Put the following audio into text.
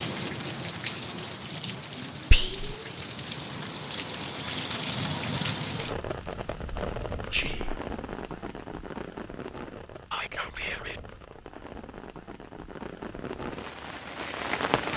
I can't hear it.